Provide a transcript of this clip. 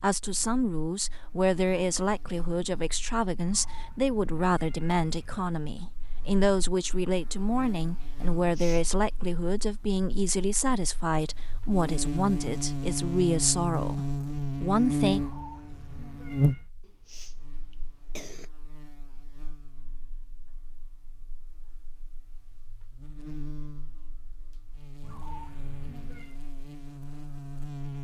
As to some rules, where there is likelihood of extravagance, they would rather demand economy. In those which relate to mourning, and where there is likelihood of being easily satisfied, what is wanted is real sorrow. One thing.